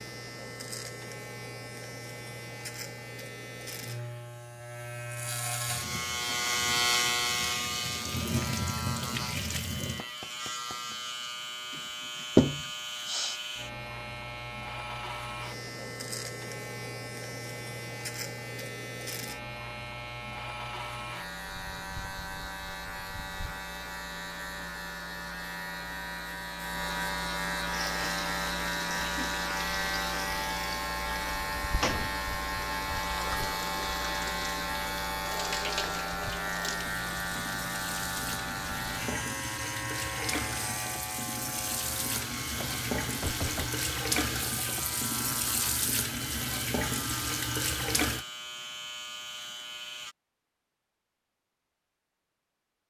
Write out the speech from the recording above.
(no speech)